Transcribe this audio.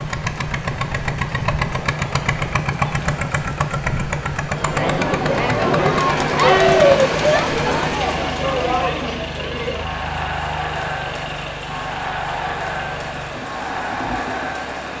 (no speech)